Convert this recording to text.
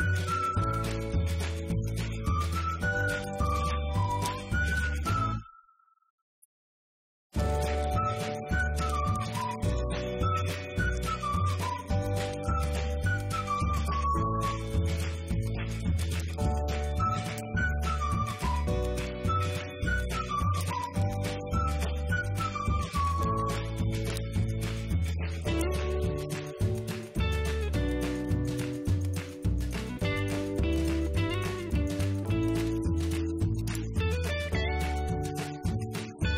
(no speech)